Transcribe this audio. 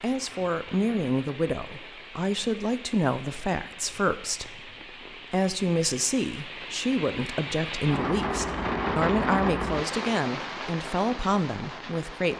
As for marrying the widow, I should like to know the facts first. As to Mrs. C, she wouldn't object in the least. Norman Army closed again and fell upon them with great